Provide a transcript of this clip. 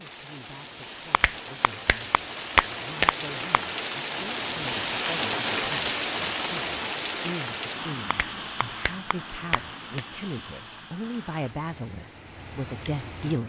His house was tenanted only by a basilisk with a death dealing